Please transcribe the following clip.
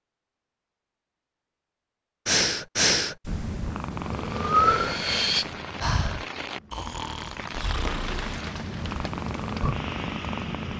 (no speech)